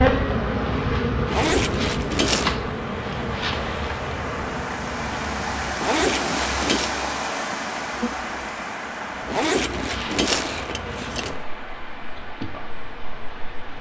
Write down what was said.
(no speech)